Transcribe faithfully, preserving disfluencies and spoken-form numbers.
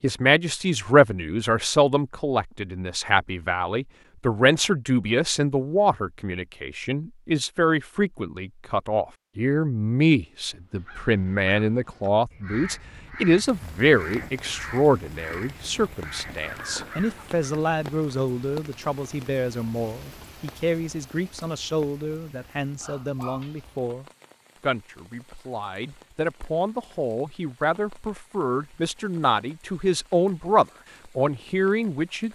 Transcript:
His Majesty's revenues are seldom collected in this happy valley, the rents are dubious, and the water communication is very frequently cut off. "Dear me," said the prim man in the cloth boots, "it is a very extraordinary circumstance." And if, as the lad grows older, the troubles he bears are more, he carries his griefs on a shoulder that handselled them long before. Gunter replied that upon the whole he rather preferred Mister Noddy to his own brother, on hearing which it